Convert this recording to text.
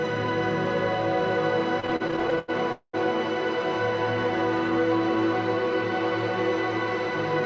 (no speech)